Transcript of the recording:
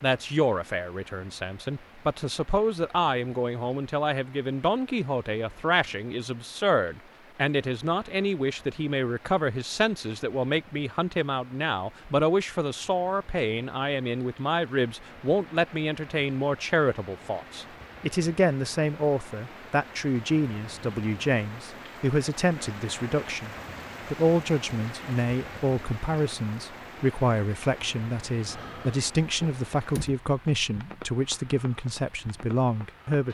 "That's your affair," returned Samson. "But to suppose that I am going home until I have given Don Quixote a thrashing is absurd, and it is not any wish that he may recover his senses that will make me hunt him out now, but a wish for the sore pain I am in with my ribs won't let me entertain more charitable thoughts." It is again the same author, that true genius, W. James, who has attempted this reduction. But all judgment, nay, all comparisons, require reflection, that is, a distinction of the faculty of cognition to which the given conceptions belong. Herbert